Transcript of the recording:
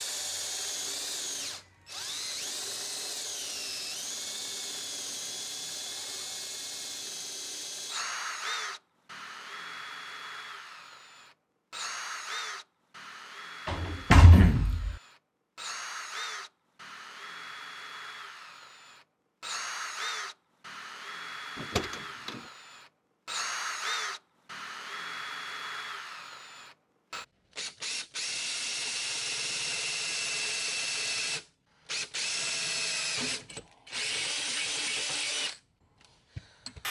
(no speech)